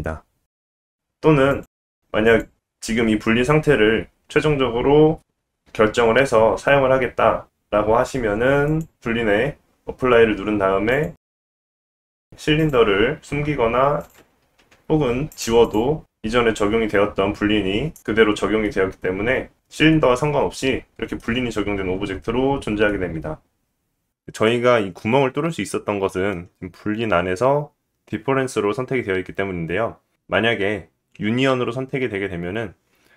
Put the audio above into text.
또는 만약 지금 이 분리 상태를 최종적으로 결정을 해서 사용을 하겠다 라고 하시면은 분리네 어플라이를 누른 다음에 실린더를 숨기거나 혹은 지워도 이전에 적용이 되었던 불린이 그대로 적용이 되었기 때문에 실린더와 상관없이 이렇게 불린이 적용된 오브젝트로 존재하게 됩니다. 저희가 이 구멍을 뚫을 수 있었던 것은 불린 안에서 디퍼런스로 선택이 되어 있기 때문인데요. 만약에 유니언으로 선택이 되게 되면은